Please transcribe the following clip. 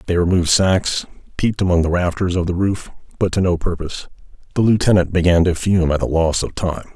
They removed sacks, peeked among the rafters of the roof, but to no purpose. The lieutenant began to fume at the loss of time.